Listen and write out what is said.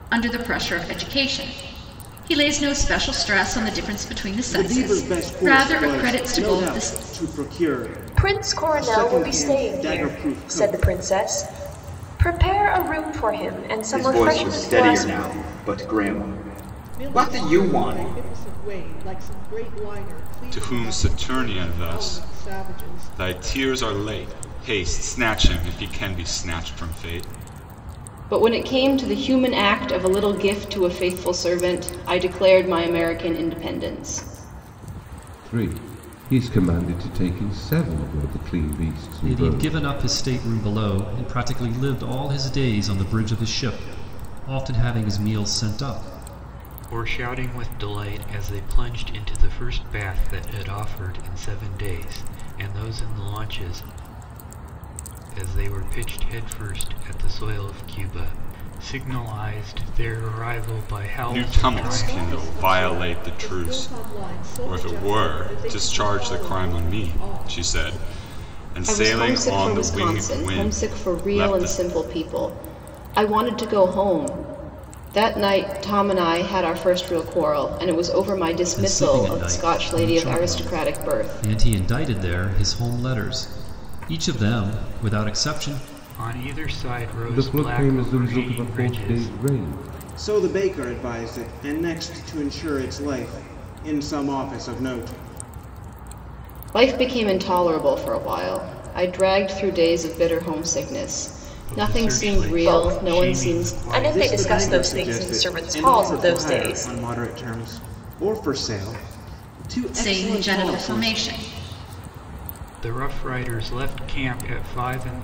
under the pressure of education. He lays no special stress on the difference between the sexes, rather accredits to both the... Prince Coronel will be staying here, said the princess. Prepare a room for him and some refreshment. His voice was steadier now, but grim. What do you want? To whom Saturnia thus, thy tears are late. Haste, snatch him, if he can be snatched from fate. But when it came to the human act of a little gift to a faithful servant, I declared my American independence. 3. He's commanded to take in 7 of the clean beasts. And he had given up his stateroom below, and practically lived all his days on the bridge of his ship, often having his meals sent up. Or shouting with delight as they plunged into the first bath that had offered in 7 days, and those in the launches as they were pitched headfirst at the soil of Cuba, signalized their arrival by howls. New tumults can violate the truce, or if it were, discharge the crime on me, she said, and sailing on the wing of wind, homesick for real and simple people. I wanted to go home. That night, Tom and I had our first real quarrel, and it was over my dismissal of the Scotch lady of aristocratic birth. And he indicted there his home letters. Each of them, without exception, on either side rose the flood came as the result of a 4-day's rain. So the baker advised it, and next to ensure its life, in some office of note. Life became intolerable for a while. I dragged through days of bitter homesickness. Nothing seemed real, no one seemed... And if they discussed those things in the servants' halls of those days. On moderate terms, or for sale, say genital formation. The Rough Riders left camp at 5